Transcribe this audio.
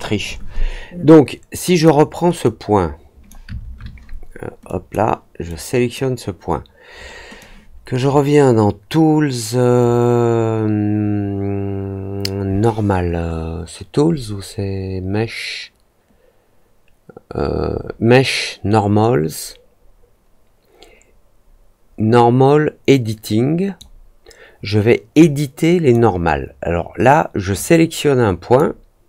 triche. Donc, si je reprends ce point, hop là, je sélectionne ce point, que je reviens dans Tools, normal, c'est Tools ou c'est Mesh, Mesh Normals, Normal Editing, je vais éditer les normales. Alors là, je sélectionne un point,